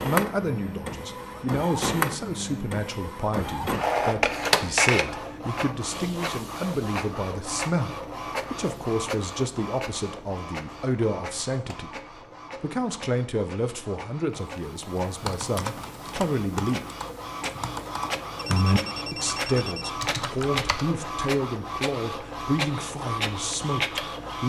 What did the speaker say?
among other new dodges, we now assume so supernatural a piety that, he said, we could distinguish an unbeliever by the smell, which of course was just the opposite of the odour of sanctity. The Count's claim to have lived for hundreds of years was, by some, thoroughly believed. Devils, horned, hoof-tailed and clawed, breathing fire and smoke,